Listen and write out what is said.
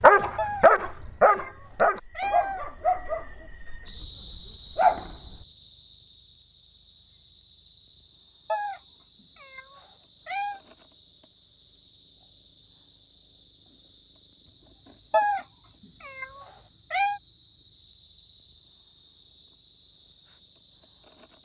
(no speech)